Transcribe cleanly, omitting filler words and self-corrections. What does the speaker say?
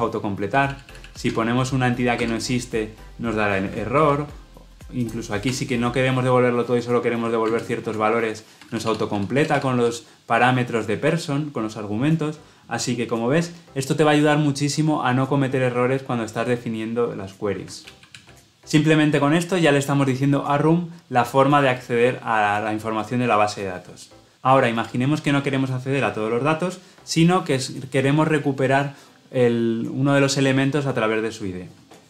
autocompletar. Si ponemos una entidad que no existe, nos dará error. Incluso aquí, si que no queremos devolverlo todo y solo queremos devolver ciertos valores, nos autocompleta con los parámetros de person, con los argumentos. Así que, como ves, esto te va a ayudar muchísimo a no cometer errores cuando estás definiendo las queries. Simplemente con esto ya le estamos diciendo a Room la forma de acceder a la información de la base de datos. Ahora, imaginemos que no queremos acceder a todos los datos, sino que queremos recuperar uno de los elementos a través de su ID.